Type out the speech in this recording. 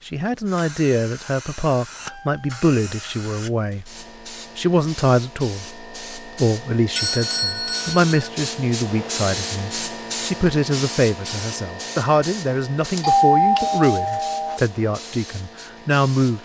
She had an idea that her papa might be bullied if she were away. She wasn't tired at all, or at least she said so. But my mistress knew the weak side of me. She put it as a favour to herself. "Mr. Harding, there is nothing before you but ruin," said the Archdeacon, now moved